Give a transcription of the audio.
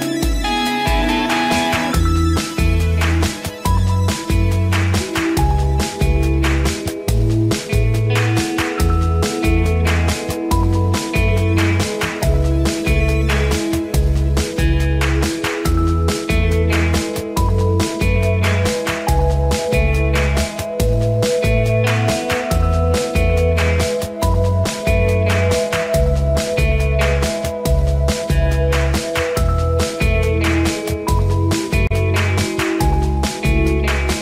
(no speech)